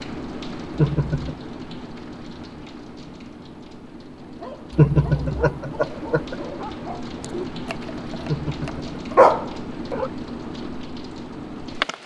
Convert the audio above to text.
(no speech)